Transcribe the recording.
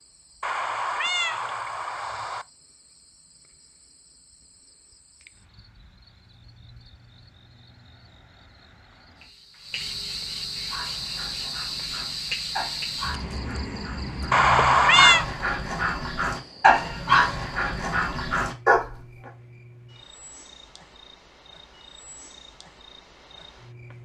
(no speech)